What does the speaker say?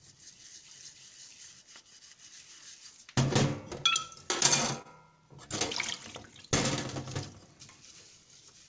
(no speech)